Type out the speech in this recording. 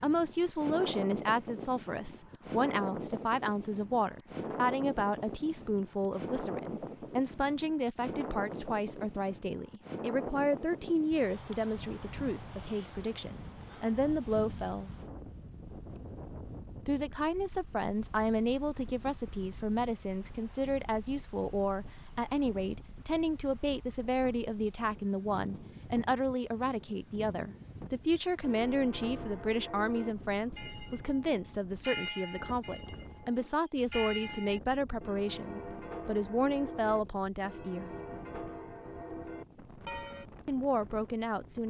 A most useful lotion is acid sulphurous, 1 oz. to 5 oz. of water, adding about a teaspoonful of glycerin, and sponging the affected parts twice or thrice daily. It required 13 years to demonstrate the truth of Haig's predictions, and then the blow fell. Through the kindness of friends I am enabled to give recipes for medicines considered as useful or, at any rate, tending to abate the severity of the attack in the one, and utterly eradicate the other. The future Commander-in-Chief of the British armies in France was convinced of the certainty of the conflict, and besought the authorities to make better preparation, but his warnings fell upon deaf ears. War broke out soon